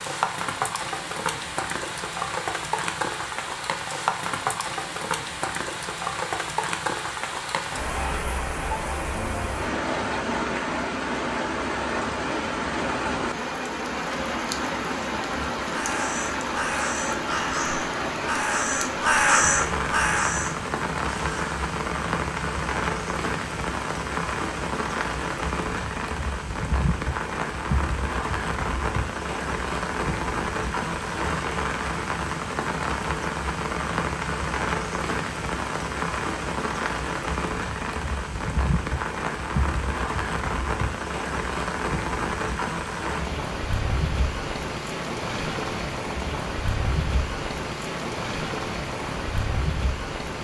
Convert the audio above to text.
(no speech)